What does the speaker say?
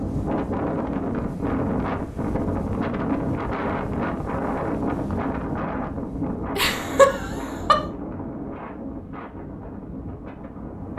(no speech)